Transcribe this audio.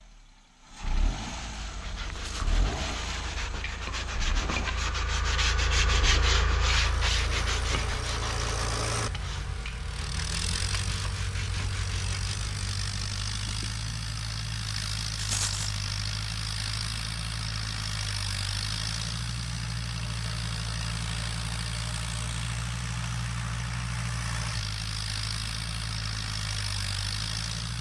(no speech)